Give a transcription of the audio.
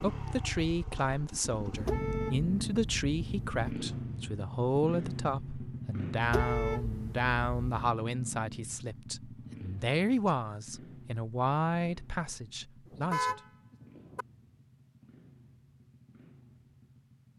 Up the tree climbed the soldier. Into the tree he crept, through the hole at the top, and down the hollow inside he slipped. And there he was, in a wide passage, lighted